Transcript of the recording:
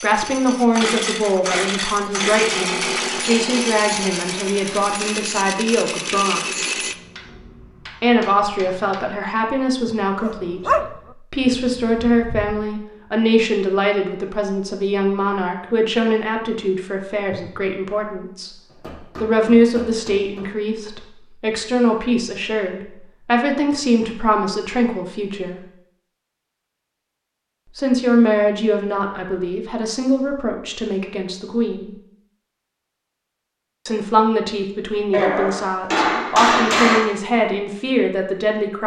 Grasping the horns of the bull that was upon his right hand, Jason dragged him until he had brought him beside the yoke of bronze. Anne of Austria felt that her happiness was now complete. Peace restored to her family, a nation delighted with the presence of a young monarch who had shown an aptitude for affairs of great importance. The revenues of the state increased, external peace assured. Everything seemed to promise a tranquil future. Since your marriage you have not, I believe, had a single reproach to make against the queen. Jason flung the teeth between the open sods, often turning his head in fear that the deadly cry